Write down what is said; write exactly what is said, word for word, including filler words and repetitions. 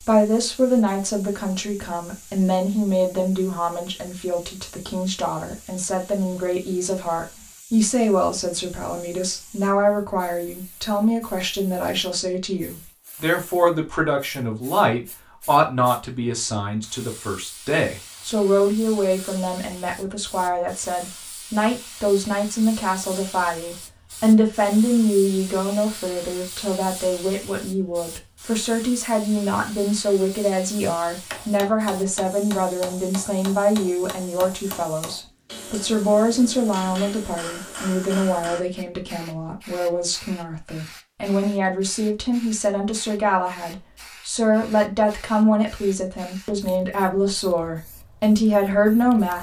By this were the knights of the country come, and men he made them do homage and fealty to the king's daughter, and set them in great ease of heart. Ye say well, said Sir Palomides. Now I require you, tell me a question that I shall say to you. Therefore the production of light ought not to be assigned to the first day. So rode he away from them, and met with a squire that said, Knight, those knights in the castle defy ye, and defending you ye go no further, till that they wit what ye would. For certes had ye not been so wicked as ye are, never had the seven brethren been slain by you and your two fellows. But Sir Bors and Sir Lionel departed, and within a while they came to Camelot, where was King Arthur. And when he had received him, he said unto Sir Galahad, Sir, let death come when it pleaseth him. He was named Ablesor, and he had heard no mass.